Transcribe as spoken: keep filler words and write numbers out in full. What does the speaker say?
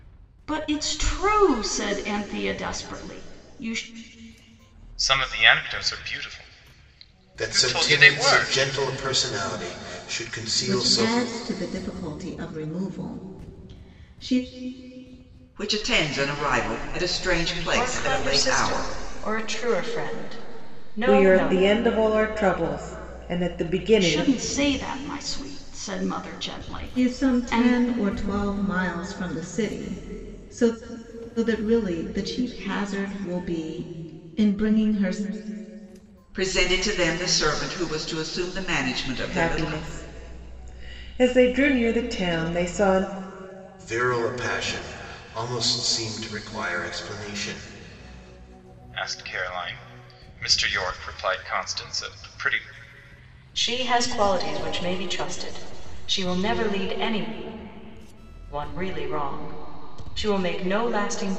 "But it's true," said Anthea desperately. You sh Some of the anecdotes are beautiful. That some tenets of gentle personality should conceal Which so... adds to the difficulty of removal. She... Which attends an arrival at a strange place at a late hour. Or a truer friend. No, we are no, at the end of all our troubles, and at the beginning... You shouldn't say that, my sweet, said Mother gently. He is some ten and... or twelve miles from the city, so, so that really the chief hazard will be in bringing her... Presented to them the servant who was to assume the management of their happiness. As they drew near the town, they saw... Virile passion almost seemed to require explanation. Asked Caroline. Mister York, replied Constance, a pretty... She has qualities which may be trusted. She will never lead anyone really wrong. She will make no lasting